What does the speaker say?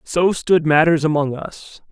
So stood matters among us.